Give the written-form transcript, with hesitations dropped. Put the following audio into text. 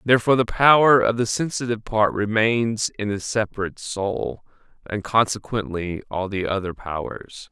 Therefore, the power of the sensitive part remains in the separate soul, and consequently all the other powers.